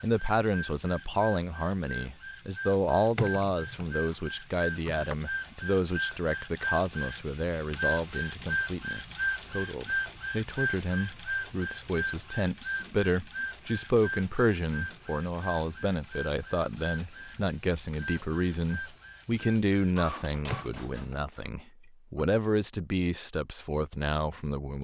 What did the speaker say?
and the patterns was an appalling harmony, as though all the laws from those which guide the atom to those which direct the cosmos were there, resolved into completeness, totaled. They tortured him. Ruth's voice was tense, bitter. She spoke in Persian, for Norhala's benefit, I thought then, not guessing a deeper reason. We can do nothing, Goodwin, nothing. Whatever is to be steps forth now from the womb